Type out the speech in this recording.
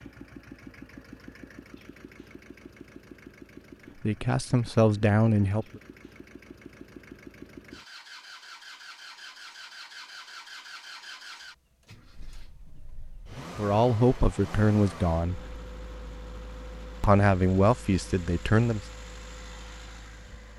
They cast themselves down and help. Where all hope of return was gone. Upon having well feasted, they turned them.